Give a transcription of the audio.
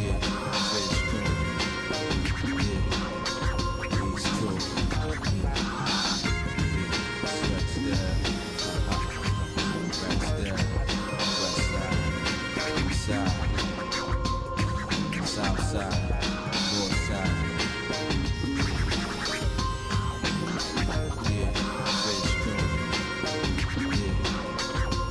(no speech)